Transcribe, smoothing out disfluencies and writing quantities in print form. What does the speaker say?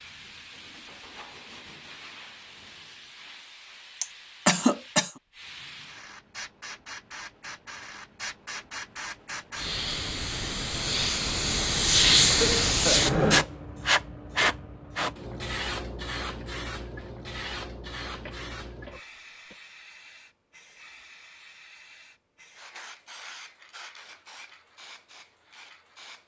(no speech)